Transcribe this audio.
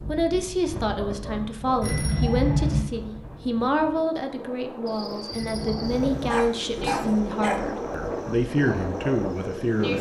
When Odysseus thought it was time to follow him, he went to the city. He marveled at the great walls and at the many gallant ships in the harbor. They feared him too, with a fear of